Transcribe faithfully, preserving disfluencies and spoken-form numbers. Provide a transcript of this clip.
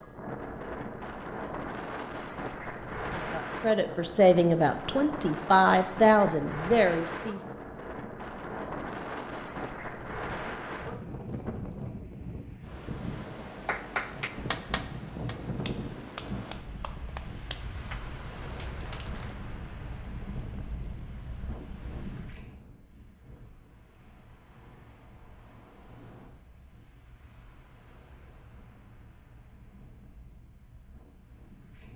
Got credit for saving about twenty-five thousand. Very seasoned.